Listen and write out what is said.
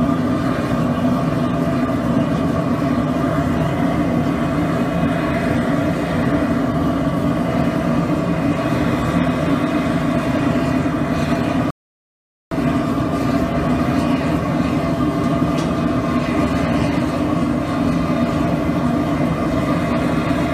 (no speech)